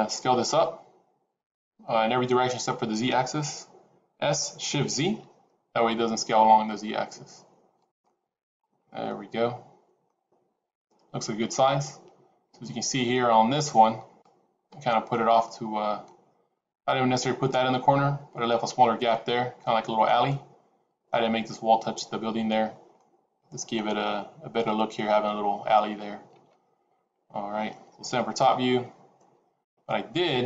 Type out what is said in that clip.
scale this up in every direction except for the z-axis. S, Shift Z. That way it doesn't scale along the z-axis. There we go. Looks like a good size. So as you can see here on this one, I kind of put it off to, I didn't necessarily put that in the corner, but I left a smaller gap there, kind of like a little alley. I didn't make this wall touch the building there. Just gave it a better look here, having a little alley there. All right, so set for top view. What I did